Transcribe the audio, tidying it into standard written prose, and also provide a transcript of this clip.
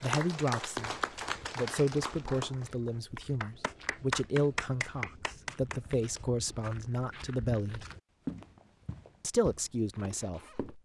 The heavy glaucity that so disproportions the limbs with humours, which it ill concocts, that the face corresponds not to the belly. Still excused myself,